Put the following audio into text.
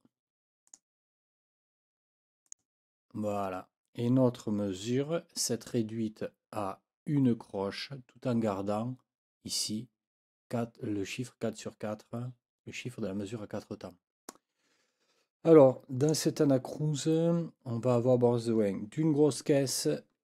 Voilà. Et notre mesure, cette réduite à une croche, tout en gardant ici le chiffre 4 sur 4, le chiffre de la mesure à 4 temps. Alors, dans cette anacrouse, on va avoir besoin d'une grosse caisse